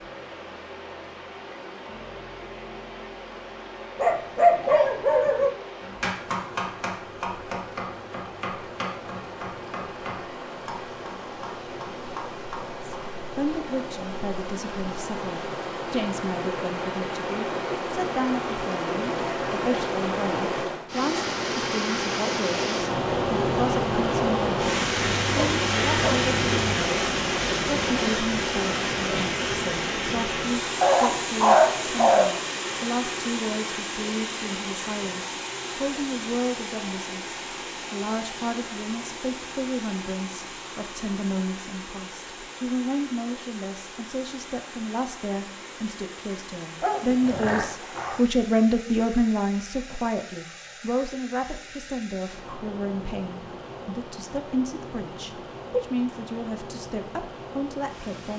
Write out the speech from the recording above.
When the coach by the discipline of Suffolk, James Meredith then good naturedly sat down at the phone, the coach then gone, glanced at the students of all races, and because of unseen things, then walked over to the windows, struck the evening chord against the same, softly, thoughtfully, tenderly. The last two words were breathed into the silence, holding a world of reminiscence, a large-hearted woman's faithful remembrance of tender moments in the past. He remained motionless until she stepped from the last stair and stood close to him. Then the voice, which had rendered the opening lines so quietly, rose in a rapid crescendo of quivering pain. And to step into the bridge, which means that you will have to step up onto that platform